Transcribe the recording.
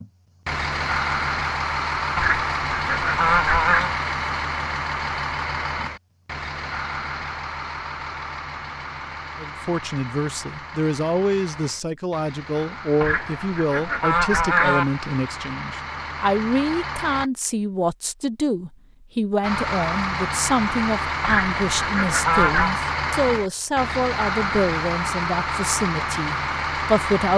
Fortune adversely. There is always the psychological, or, if you will, artistic element in exchange. I really can't see what's to do, he went on with something of anguish in his tones. There were several other buildings in that vicinity, but without